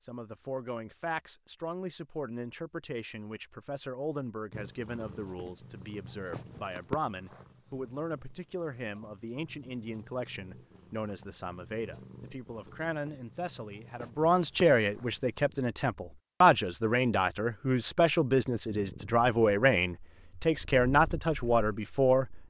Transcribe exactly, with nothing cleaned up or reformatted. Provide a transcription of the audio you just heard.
Some of the foregoing facts strongly support an interpretation which Professor Oldenburg has given of the rules to be observed by a Brahmin who would learn a particular hymn of the ancient Indian collection known as the Samaveda. The people of Cranon in Thessaly had a bronze chariot which they kept in a temple. Rajas, the rain doctor, whose special business it is to drive away rain, takes care not to touch water before